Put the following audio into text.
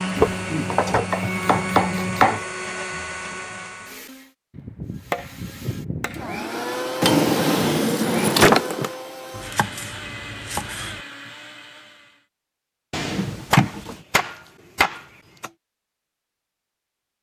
(no speech)